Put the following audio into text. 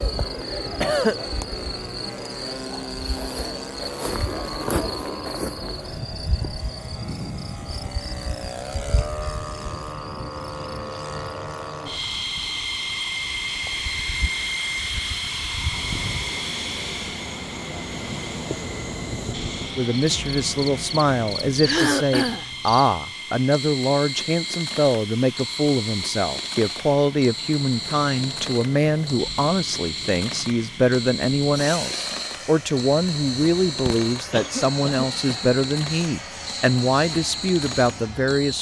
With a mischievous little smile, as if to say, "Ah, another large, handsome fellow to make a fool of himself. The equality of humankind to a man who honestly thinks he is better than anyone else, or to one who really believes that someone else is better than he. And why dispute about the various